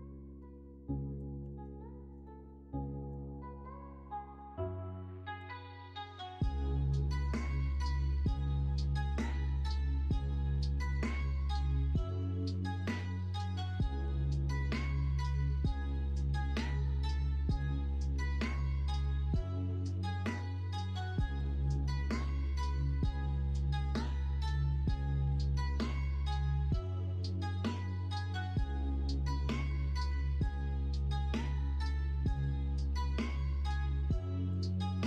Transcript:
(no speech)